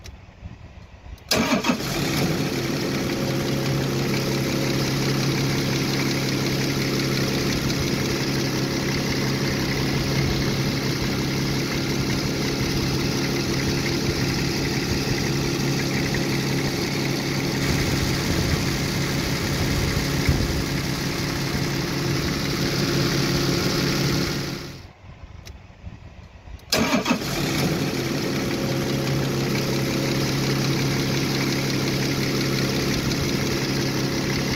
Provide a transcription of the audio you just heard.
(no speech)